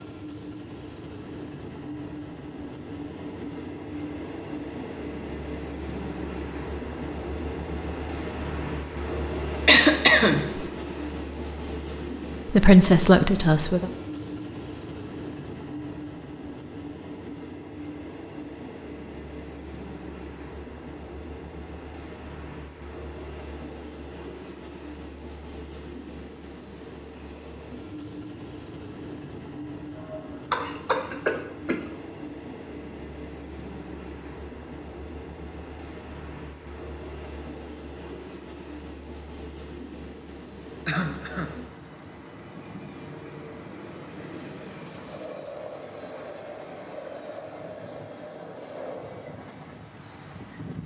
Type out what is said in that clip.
The princess looked at us with